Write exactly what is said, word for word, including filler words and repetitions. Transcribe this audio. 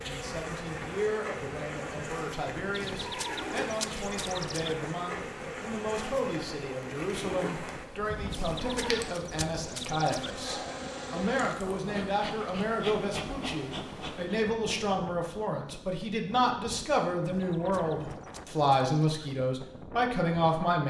In the seventeenth year of the reign of Emperor Tiberius, and on the twenty-fourth day of the month, in the most holy city of Jerusalem, during the pontificate of Annas and Caiaphas. America was named after Amerigo Vespucci, a naval astronomer of Florence, but he did not discover the New World, flies and mosquitoes, by cutting off my